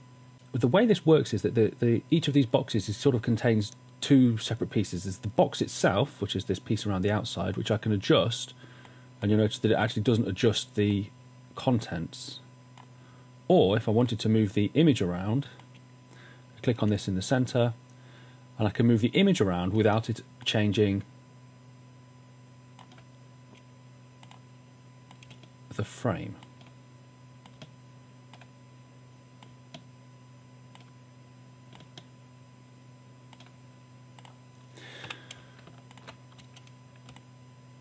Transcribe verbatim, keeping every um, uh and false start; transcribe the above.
the way this works is that the, the each of these boxes is sort of contains two separate pieces. There's the box itself, which is this piece around the outside, which I can adjust, and you'll notice that it actually doesn't adjust the contents. Or if I wanted to move the image around, I click on this in the center, and I can move the image around without it changing the frame.